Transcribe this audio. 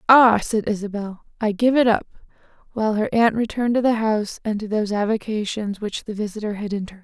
"Ah," said Isabel, "I give it up," while her aunt returned to the house and to those avocations which the visitor had interrupted.